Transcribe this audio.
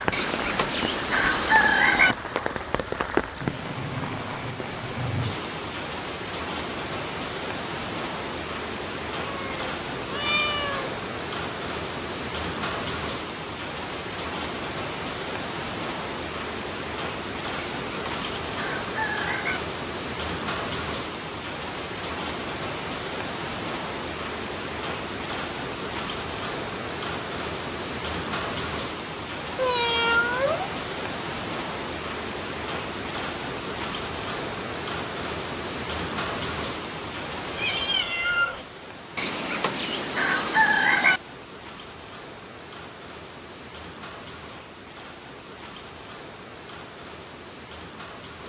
(no speech)